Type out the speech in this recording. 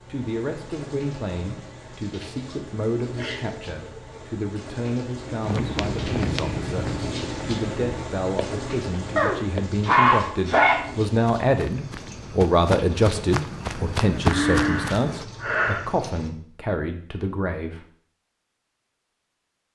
To the arrest of Gwynplaine, to the secret mode of his capture, to the return of his garments by the police officer, to the death bell of the prison to which he had been conducted, was now added, or rather adjusted, portentous circumstance, a coffin carried to the grave.